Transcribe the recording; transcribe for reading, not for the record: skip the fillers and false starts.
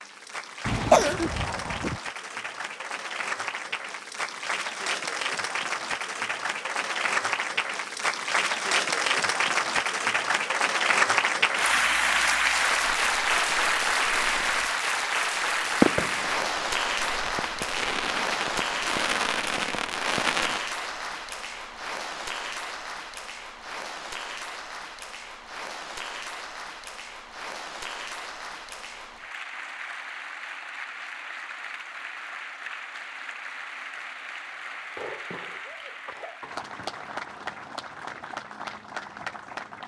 (no speech)